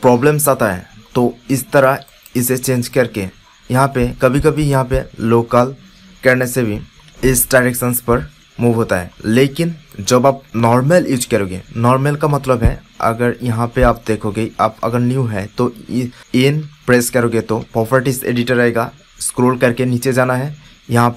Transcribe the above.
Problems आता है तो इस तरह इसे चेंज करके यहाँ पे कभी कभी यहाँ पे लोकल करने से भी इस डायरेक्शंस पर मूव होता है। लेकिन जब आप नॉर्मल यूज करोगे, नॉर्मल का मतलब है अगर यहाँ पे आप देखोगे, आप अगर न्यू है तो इन प्रेस करोगे तो प्रॉपर्टीज एडिटर आएगा, स्क्रॉल करके नीचे जाना है, यहाँ